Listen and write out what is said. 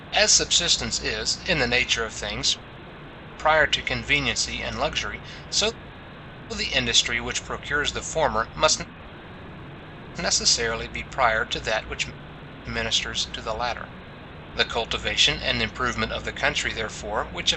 As subsistence is, in the nature of things, prior to conveniency and luxury, so the industry which procures the former must necessarily be prior to that which ministers to the latter. The cultivation and improvement of the country, therefore, which